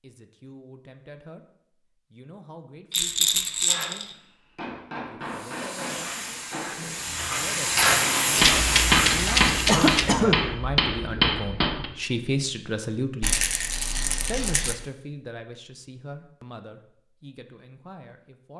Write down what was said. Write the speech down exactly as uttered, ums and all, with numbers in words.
Is it you who tempted her? You know how grateful she feels towards you? Remind to be undergone. She faced it resolutely. Tell Miss Westerfield that I wish to see her. Mother, eager to inquire if what